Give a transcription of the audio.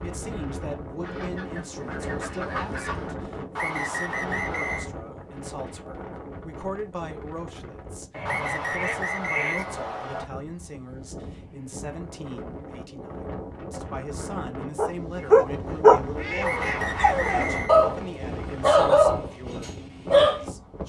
It seems that woodwind instruments are still absent from the symphony orchestra in Salzburg, recorded by Rochlitz as a criticism by Mozart of Italian singers in 1789. By his son in the same letter when it grew a little older, to open the attic and sing some of your